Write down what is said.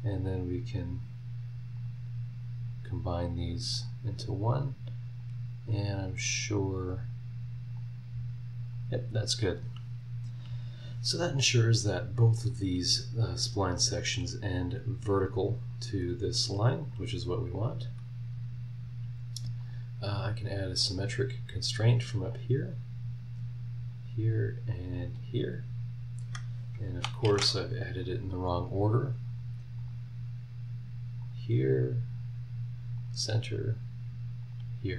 and then we can combine these into one, and I'm sure, yep, that's good. So that ensures that both of these spline sections end vertical to this line, which is what we want. I can add a symmetric constraint from up here, here, and here. And of course I've added it in the wrong order. Here, center,